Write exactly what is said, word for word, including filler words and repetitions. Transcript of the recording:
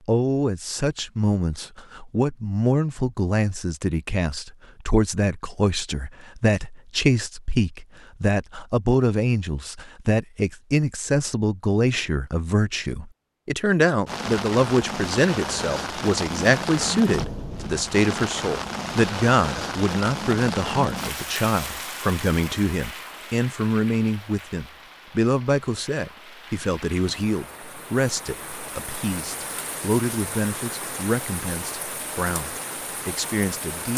Oh, at such moments, what mournful glances did he cast towards that cloister, that chaste peak, that abode of angels, that inaccessible glacier of virtue. It turned out that the love which presented itself was exactly suited to the state of her soul, that God would not prevent the heart of the child from coming to him and from remaining with him. Beloved by Cosette, he felt that he was healed, rested, appeased, loaded with benefits, recompensed, crowned, experienced a deep